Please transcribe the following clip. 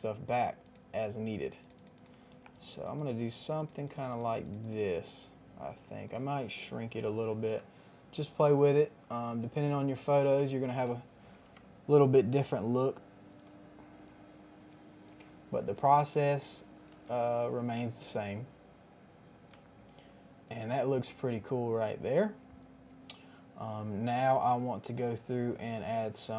stuff back as needed. So I'm going to do something kind of like this. I think I might shrink it a little bit. Just play with it. Depending on your photos, you're going to have a little bit different look. But the process remains the same. And that looks pretty cool right there. Now I want to go through and add some